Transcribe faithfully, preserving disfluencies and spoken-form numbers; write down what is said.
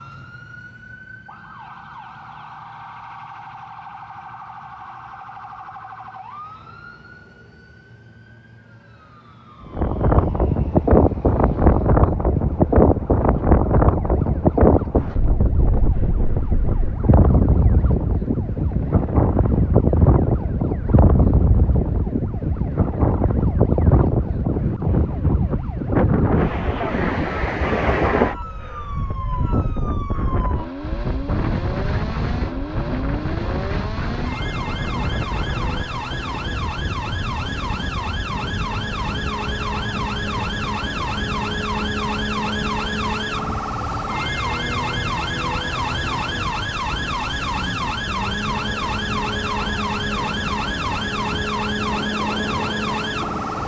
(no speech)